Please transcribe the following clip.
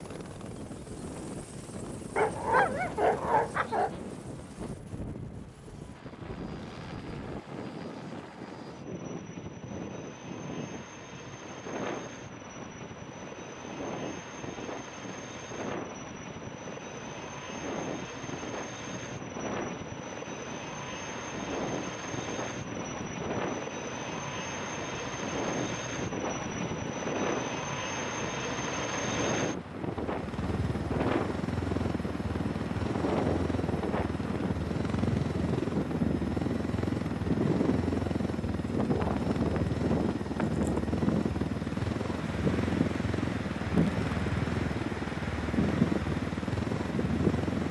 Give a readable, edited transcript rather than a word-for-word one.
(no speech)